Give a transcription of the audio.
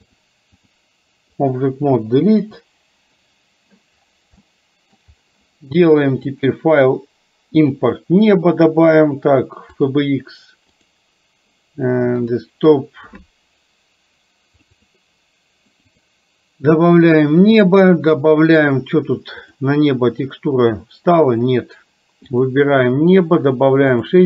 Object Mode Delete. Делаем теперь файл импорт неба, добавим так FBX desktop. Добавляем небо, добавляем, что тут на небо текстура встала, нет. Выбираем небо, добавляем 6.